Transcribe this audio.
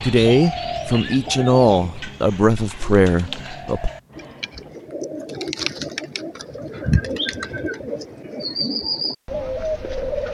Today, from each and all, a breath of prayer.